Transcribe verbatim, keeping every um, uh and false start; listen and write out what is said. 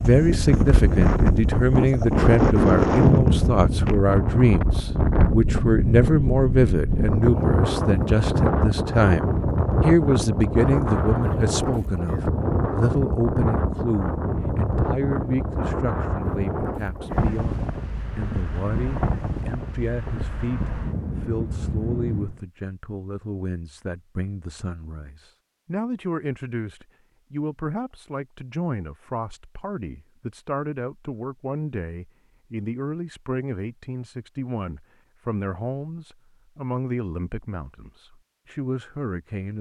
very significant in determining the trend of our inmost thoughts were our dreams, which were never more vivid and numerous than just at this time. Here was the beginning the woman had spoken of, little opening clue, entire reconstruction lay perhaps beyond, and the wadi, empty at his feet, filled slowly with the gentle little winds that bring the sunrise. Now that you are introduced, you will perhaps like to join a frost party that started out to work one day in the early spring of eighteen sixty-one from their homes among the Olympic Mountains. She was Hurricane